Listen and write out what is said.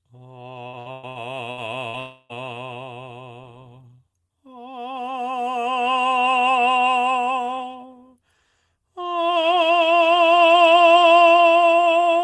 (no speech)